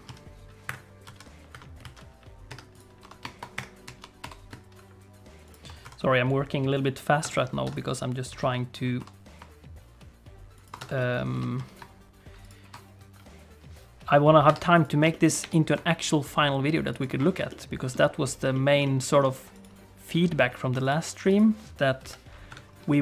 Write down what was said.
Sorry, I'm working a little bit fast right now because I'm just trying to I want to have time to make this into an actual final video that we could look at, because that was the main sort of feedback from the last stream, that